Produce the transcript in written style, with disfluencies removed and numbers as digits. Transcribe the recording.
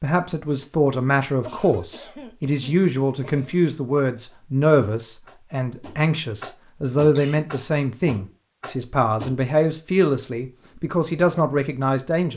Perhaps it was thought a matter of course. It is usual to confuse the words nervous and anxious as though they meant the same thing. His powers and behaves fearlessly because he does not recognize danger.